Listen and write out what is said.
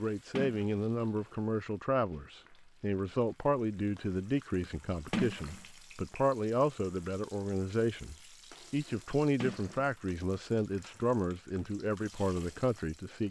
great saving in the number of commercial travelers, a result partly due to the decrease in competition, but partly also to better organization. Each of 20 different factories must send its drummers into every part of the country to seek